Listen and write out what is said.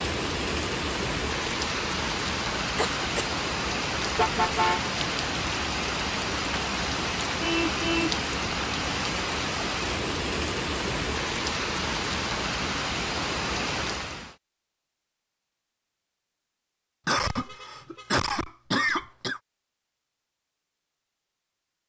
(no speech)